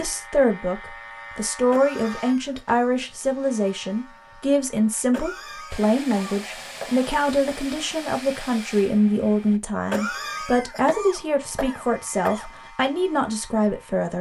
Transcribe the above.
This third book, The Story of Ancient Irish Civilization, gives in simple, plain language an account of the condition of the country in the olden time, but as it is here to speak for itself, I need not describe it further.